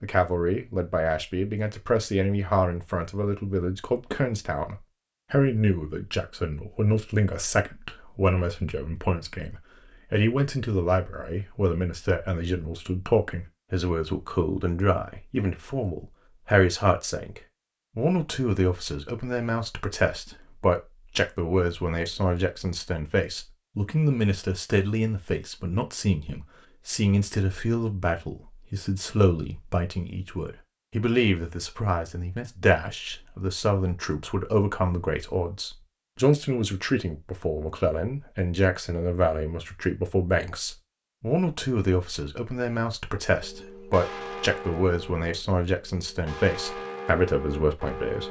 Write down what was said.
The cavalry, led by Ashby, began to press the enemy hard in front of a little village called Kernstown. Harry knew that Jackson would not linger a second when a messenger of importance came, and he went into the library where the minister and the general stood talking. His words were cold and dry, even formal. Harry's heart sank. One or two of the officers opened their mouths to protest, but checked their words when they saw Jackson's stern face. Looking the minister steadily in the face, but not seeing him, seeing instead a field of battle, he said slowly, biting each word. He believed that the surprise and the immense dash of the Southern troops would overcome the great odds. Johnston was retreating before McClellan, and Jackson and the Valley must retreat before Banks. One or two of the officers opened their mouths to protest, but checked their words when they saw Jackson's stern face. Habit of his West Point days.